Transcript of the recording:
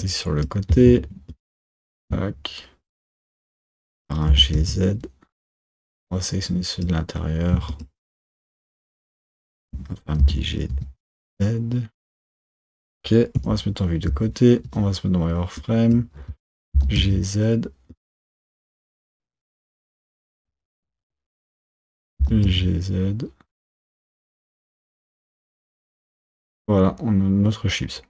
sur le côté. Tac. Un GZ. On va sélectionner ceux de l'intérieur. On va faire un petit GZ. Ok, on va se mettre en vue de côté. On va se mettre dans wireframe. GZ. GZ. Voilà, on a notre chips.